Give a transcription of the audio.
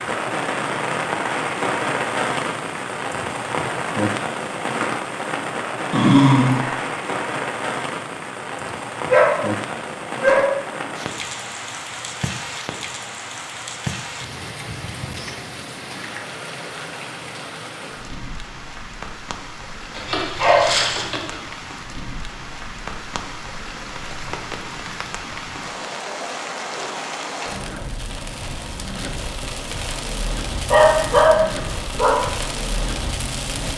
(no speech)